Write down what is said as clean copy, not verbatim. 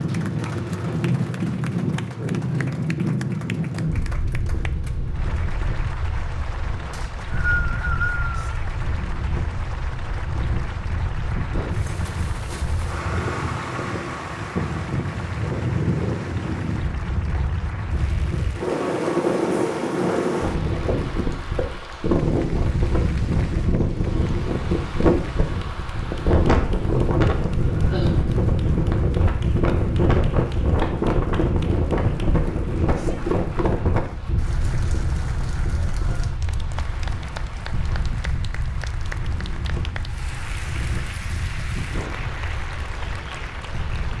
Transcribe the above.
(no speech)